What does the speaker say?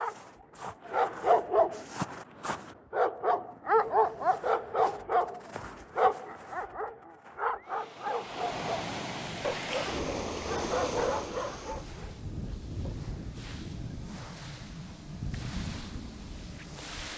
(no speech)